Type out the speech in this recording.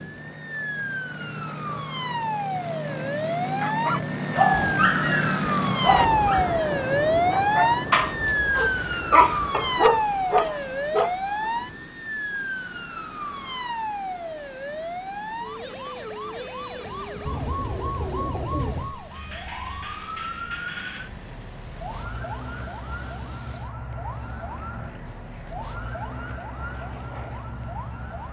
(no speech)